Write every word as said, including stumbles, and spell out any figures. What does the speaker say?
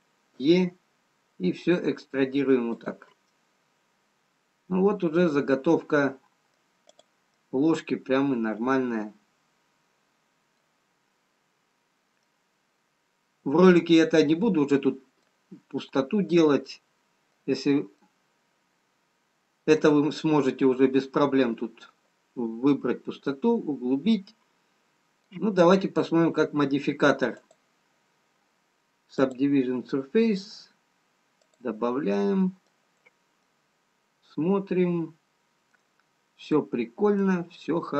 Е. И все экстрадируем вот так. Ну вот уже заготовка ложки прямо нормальная. В ролике я-то не буду уже тут пустоту делать. Если это вы сможете уже без проблем тут выбрать пустоту, углубить. Ну давайте посмотрим, как модификатор Subdivision Surface. Добавляем. Смотрим. Все прикольно, все хорошо.